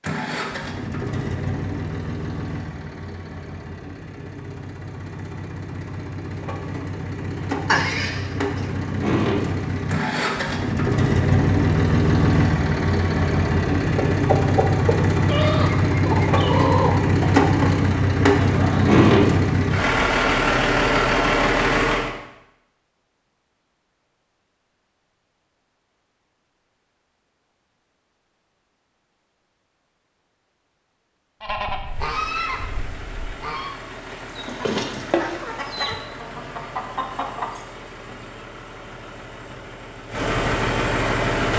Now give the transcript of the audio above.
(no speech)